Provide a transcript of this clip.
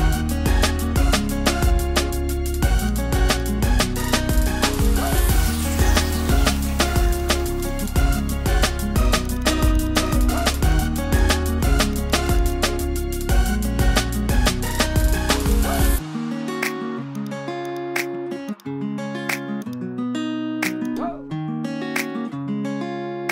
(no speech)